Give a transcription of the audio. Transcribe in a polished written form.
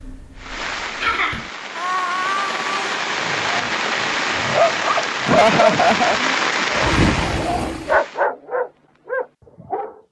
(no speech)